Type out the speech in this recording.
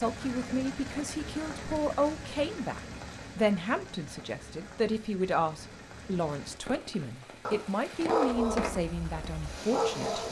sulky with me because he killed poor old Caneback. Then Hampton suggested that if he would ask Lawrence Twentyman, it might be a means of saving that unfortunate